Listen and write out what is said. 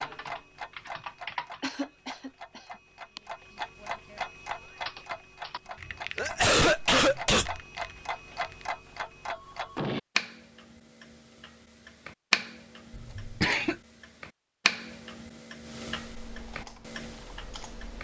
(no speech)